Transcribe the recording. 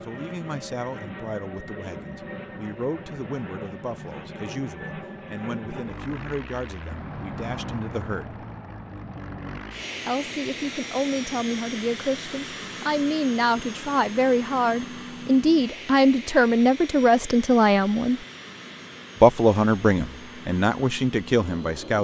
So leaving my saddle and bridle with the wagons, we rode to the windward of the buffaloes, as usual, and when within a few hundred yards of them, we dashed into the herd. Elsie, if you can only tell me how to be a Christian, I mean now to try very hard. Indeed, I am determined never to rest until I am one. Buffalo Hunter Brigham, and not wishing to kill him by scouting,